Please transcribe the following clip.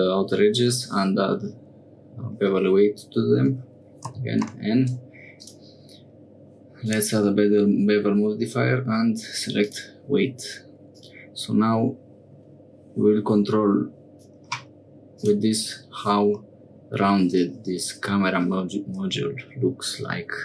outer edges and add bevel weight to them. Again, N. Let's add a bevel modifier and select weight. So now we will control with this how rounded this camera module looks like.